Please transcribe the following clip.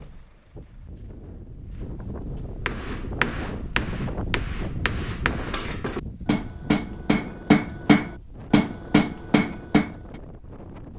(no speech)